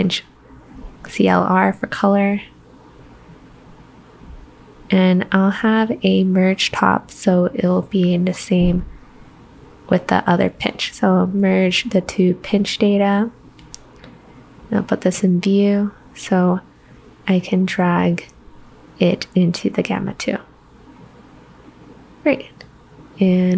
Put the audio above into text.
CLR for color. And I'll have a merge top so it'll be in the same with the other pinch. So I'll merge the two pinch data. I'll put this in view so I can drag it into the Gamma 2. Great. And